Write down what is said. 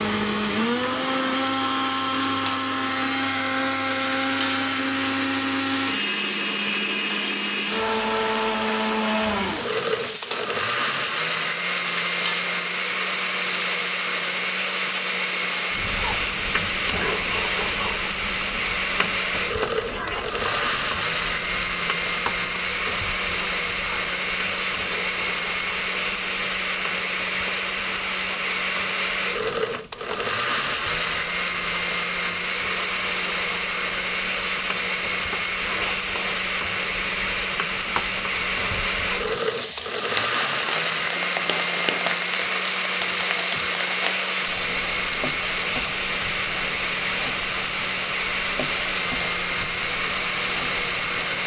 (no speech)